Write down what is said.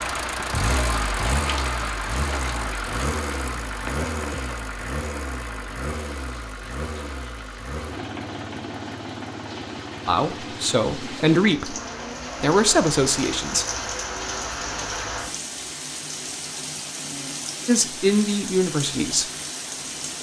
Plow, sow, and reap. There were sub-associations. Is in the universities.